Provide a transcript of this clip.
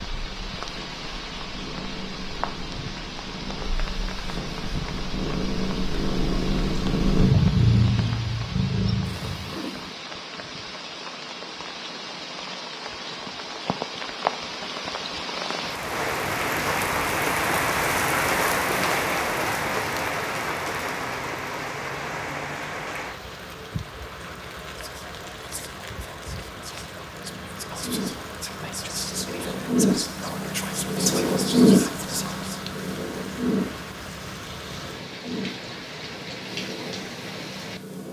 (no speech)